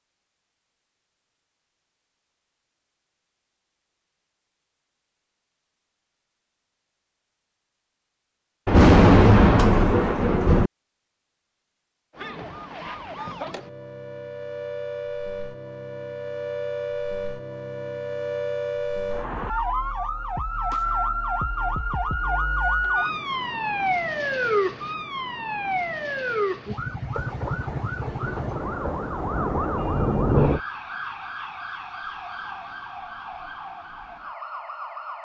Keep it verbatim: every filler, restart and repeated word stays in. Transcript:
(no speech)